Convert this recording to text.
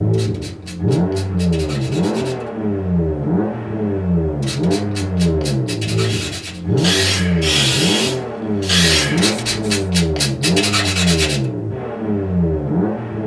(no speech)